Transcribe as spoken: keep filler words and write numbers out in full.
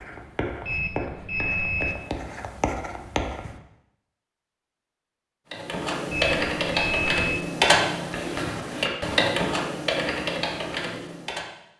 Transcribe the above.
(no speech)